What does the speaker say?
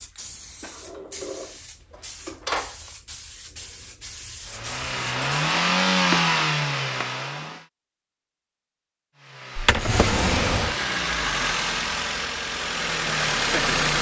(no speech)